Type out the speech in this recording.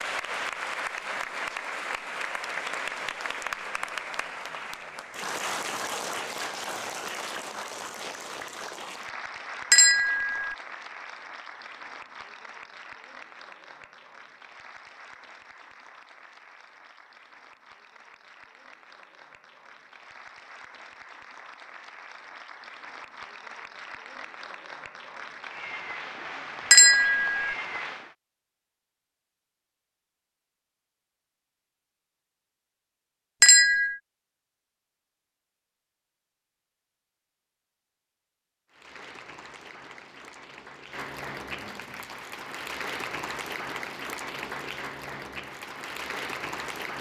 (no speech)